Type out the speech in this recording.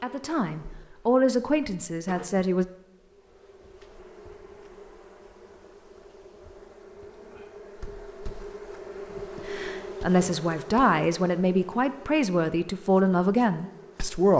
At the time, all his acquaintances had said he was... unless his wife dies, when it may be quite praiseworthy to fall in love again. World